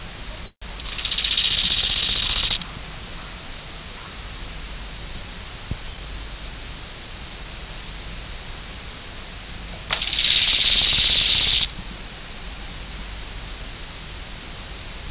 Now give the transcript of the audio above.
(no speech)